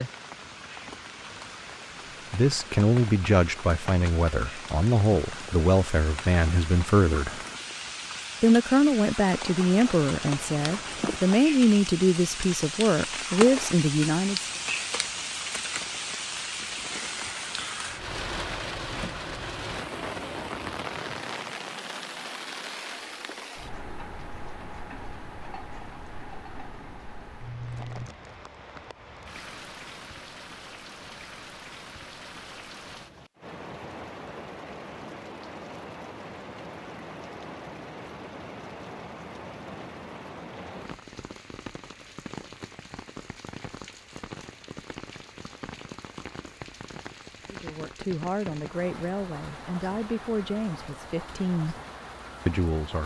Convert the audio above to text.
This can only be judged by finding whether, on the whole, the welfare of man has been furthered. Then the colonel went back to the emperor and said, "The man you need to do this piece of work lives in the United States." Worked too hard on the great railway and died before James was 15. Individuals are